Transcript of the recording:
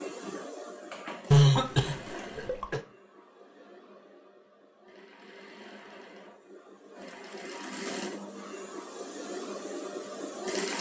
(no speech)